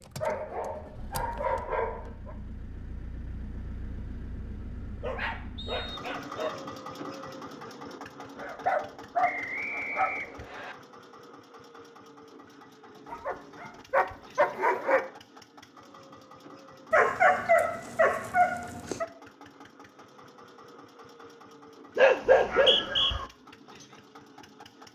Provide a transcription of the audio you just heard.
(no speech)